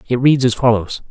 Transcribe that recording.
It reads as follows.